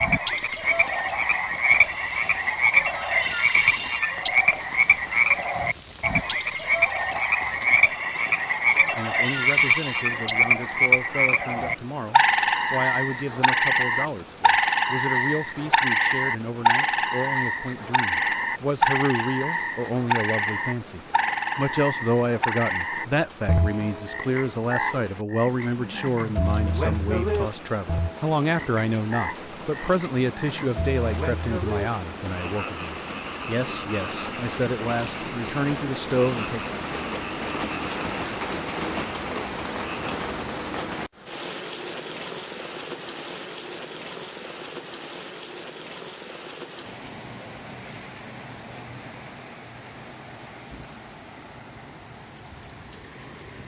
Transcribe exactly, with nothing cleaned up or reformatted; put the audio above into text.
And if any representatives of yonder twelve fella turned up tomorrow, why, I would give them a couple of dollars for it. Was it a real feast we had shared an overnight, or only a quaint dream? Was Heru real, or only a lovely fancy? Much else, though, I have forgotten. That fact remains as clear as the last sight of a well-remembered shore in the mind of some wave-tossed traveler. How long after, I know not, but presently a tissue of daylight crept into my eyes, and I awoke again. Yes, yes, I said at last, returning to the stove and taking...